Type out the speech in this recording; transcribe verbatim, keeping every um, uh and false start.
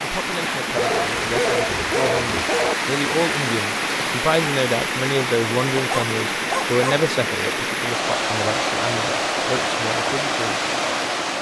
population of Paraguay is estimated at four hundred, nearly all Indian, comprising no doubt many of those wandering families who were never settled at particular spots on the banks of Amazon, oats, or good trees.